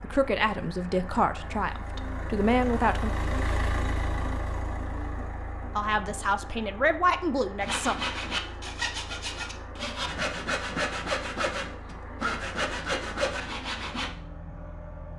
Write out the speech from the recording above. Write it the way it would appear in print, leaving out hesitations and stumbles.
The crooked atoms of Descartes triumphed. To the man without I'll have this house painted red, white, and blue next summer.